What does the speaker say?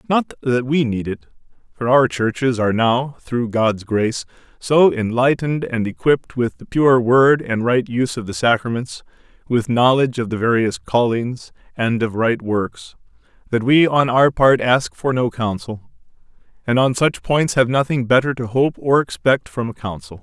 Not that we need it, for our churches are now, through God's grace, so enlightened and equipped with the pure word and right use of the sacraments, with knowledge of the various callings and of right works, that we on our part ask for no counsel, and on such points have nothing better to hope or expect from a council.